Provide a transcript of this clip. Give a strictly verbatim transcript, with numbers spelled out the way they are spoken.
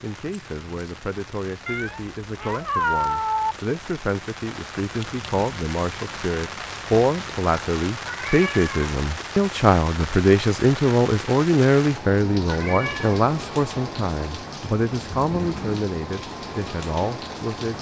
In cases where the predatory activity is a collective one, this propensity is frequently called the martial spirit, or, latterly, patriotism. In a child, the predaceous interval is ordinarily fairly well marked and lasts for some time, but it is commonly terminated, if at all, with the